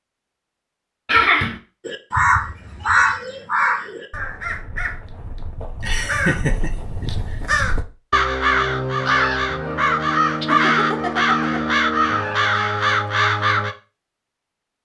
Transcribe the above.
(no speech)